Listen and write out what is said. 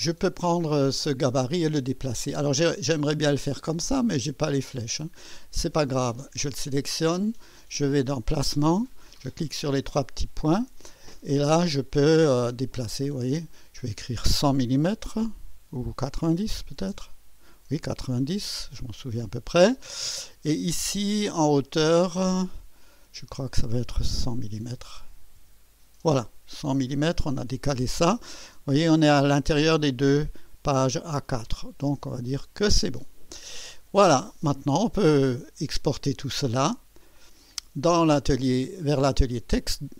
Je peux prendre ce gabarit et le déplacer. Alors j'aimerais bien le faire comme ça, mais je n'ai pas les flèches. C'est pas grave. Je le sélectionne, je vais dans Placement, je clique sur les 3 petits points, et là je peux déplacer, vous voyez, je vais écrire 100 mm, ou 90 peut-être. Oui, 90, je m'en souviens à peu près. Et ici, en hauteur, je crois que ça va être 100 mm. Voilà, 100 mm, on a décalé ça. Vous voyez, on est à l'intérieur des 2 pages A4. Donc, on va dire que c'est bon. Voilà, maintenant, on peut exporter tout cela vers l'atelier texte